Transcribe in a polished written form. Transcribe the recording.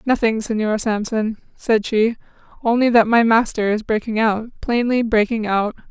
"Nothing, Señor Samson," said she, "only that my master is breaking out, plainly breaking out."